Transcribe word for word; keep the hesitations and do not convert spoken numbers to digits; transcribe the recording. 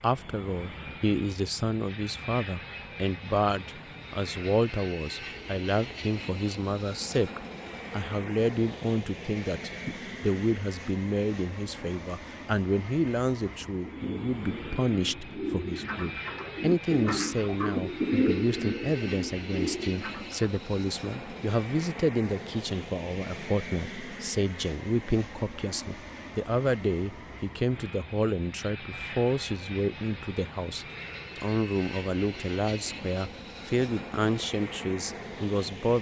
After all, he is the son of his father, and bad as Walter was, I loved him for his mother's sake. I have led him on to think that he, the will has been made in his favor, and when he learns the truth, he will be punished for his good. Anything you say now will be used in evidence against you, said the policeman. You have visited in the kitchen for over a fortnight, said Jane, weeping copiously. The other day, he came to the hall and tried to force his way into the house. His own room overlooked a large square filled with ancient trees and was both